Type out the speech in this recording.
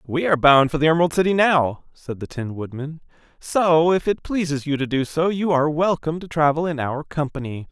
"We are bound for the Emerald City now," said the Tin Woodman. "So, if it pleases you to do so, you are welcome to travel in our company.